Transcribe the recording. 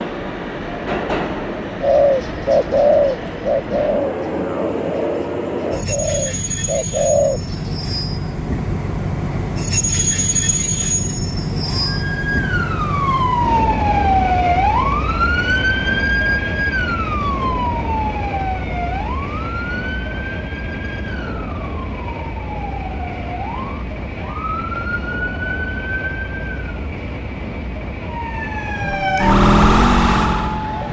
(no speech)